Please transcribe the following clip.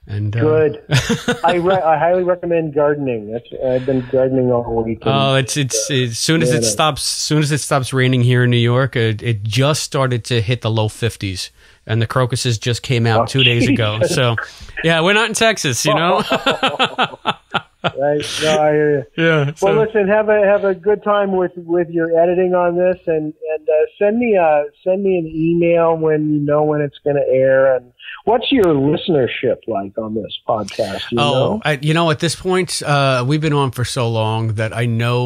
And good. I highly recommend gardening. I've been gardening all week. Oh, it's as soon as it stops raining here in New York, it just started to hit the low 50s, and the crocuses just came out 2 days ago. So, yeah, we're not in Texas, you know. Right. No, I hear you. Yeah. Well, listen, have a good time with your editing on this, and send me an email when you know when it's going to air. And what's your listenership like on this podcast? You know? At this point, we've been on for so long that I know